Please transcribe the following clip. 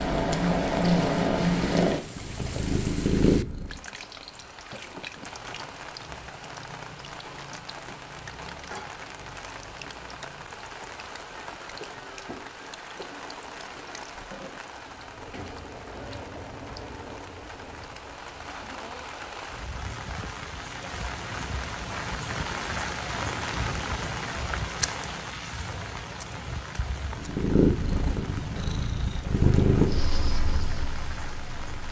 (no speech)